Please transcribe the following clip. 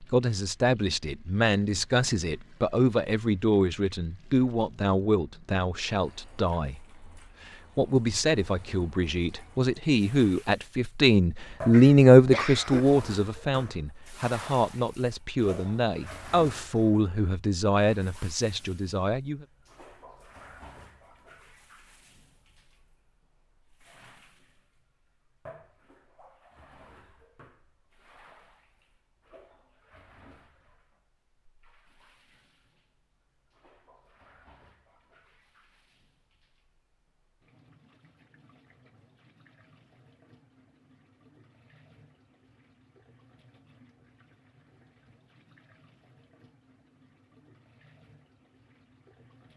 God has established it, man discusses it, but over every door is written, "Do what thou wilt, thou shalt die." What will be said if I kill Brigitte? Was it he who, at 15, leaning over the crystal waters of a fountain, had a heart not less pure than they? O fool, who have desired and have possessed your desire, you have...